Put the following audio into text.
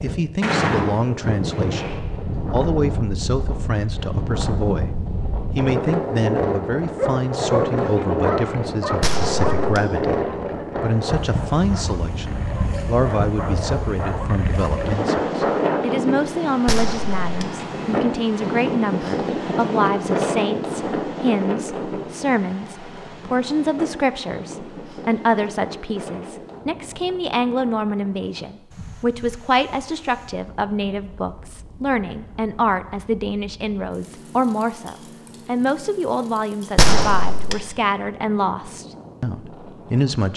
If he thinks of a long translation, all the way from the south of France to Upper Savoy, he may think then of a very fine sorting over by differences of specific gravity. But in such a fine selection, larvae would be separated from developed insects. It is mostly on religious matters and contains a great number of lives of saints, hymns, sermons, portions of the scriptures, and other such pieces. Next came the Anglo-Norman invasion, which was quite as destructive of native books, learning, and art as the Danish inroads, or more so. And most of the old volumes that survived were scattered and lost. Inasmuch